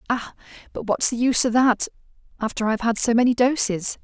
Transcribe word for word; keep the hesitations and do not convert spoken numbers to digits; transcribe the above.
Ah, but what's the use of that, after I've had so many doses?